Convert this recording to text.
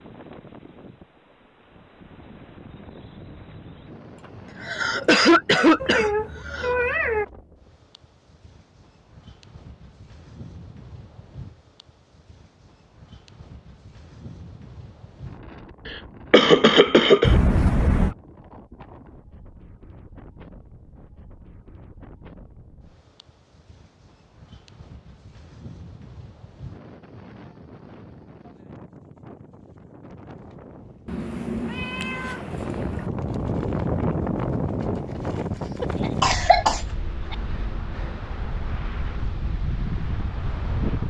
(no speech)